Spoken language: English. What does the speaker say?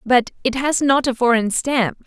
but it has not a foreign stamp.